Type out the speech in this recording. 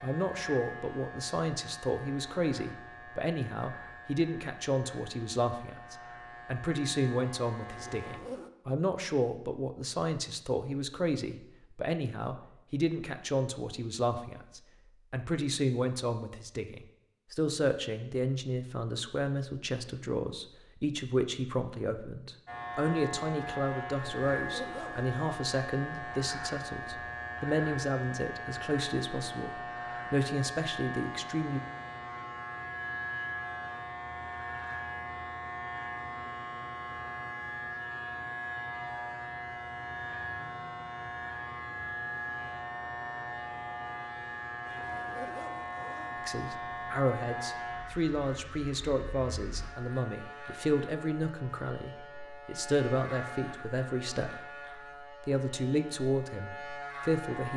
I'm not sure but what the scientists thought he was crazy, but anyhow, he didn't catch on to what he was laughing at, and pretty soon went on with his digging. I'm not sure but what the scientists thought he was crazy, but anyhow, he didn't catch on to what he was laughing at, and pretty soon went on with his digging. Still searching, the engineer found a square metal chest of drawers, each of which he promptly opened. Only a tiny cloud of dust arose, and in half a second, this had settled. The men examined it as closely as possible, noting especially the extremely arrowheads, 3 large prehistoric vases, and the mummy. It filled every nook and cranny. It stirred about their feet with every step. The other 2 leaped toward him, fearful that he